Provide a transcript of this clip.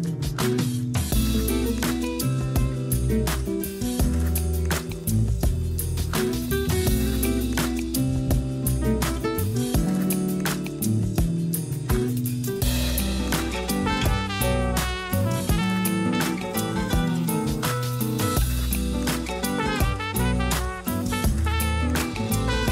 (no speech)